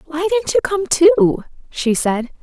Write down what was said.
"Why didn't you come too?" she said.